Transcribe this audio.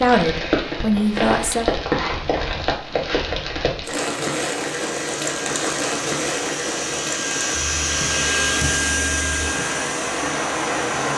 shouted when he fell at 7.